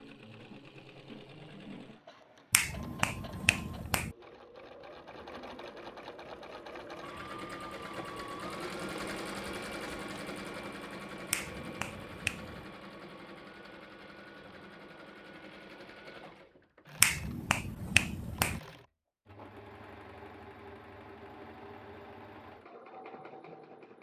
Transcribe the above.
(no speech)